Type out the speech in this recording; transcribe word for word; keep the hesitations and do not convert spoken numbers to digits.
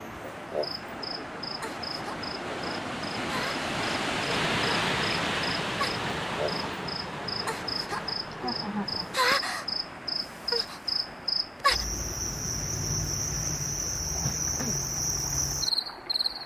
(no speech)